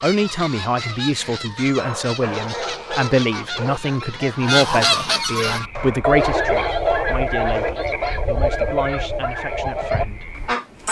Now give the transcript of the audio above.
Only tell me how I can be useful to you and Sir William, and believe nothing could give me more pleasure, being, with the greatest joy, my dear lady, your most obliged and affectionate friend,